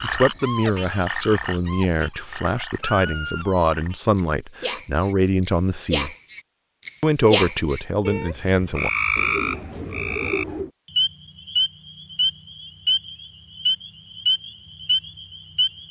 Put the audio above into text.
He swept the mirror a half circle in the air to flash the tidings abroad in sunlight, now radiant on the sea. He went over to it, held it in his hands a while.